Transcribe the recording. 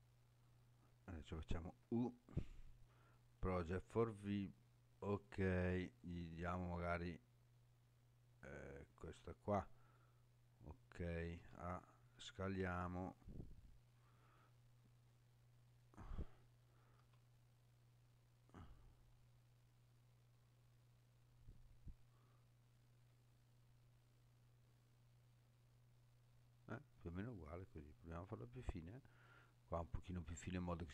adesso facciamo project for v, ok, gli diamo magari questa qua, ok, scaliamo, più o meno uguale, così proviamo a farla più fine, qua un pochino più fine in modo che